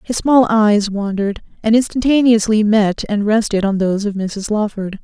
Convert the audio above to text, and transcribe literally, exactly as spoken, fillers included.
His small eyes wandered, and instantaneously met and rested on those of Missus Lawford.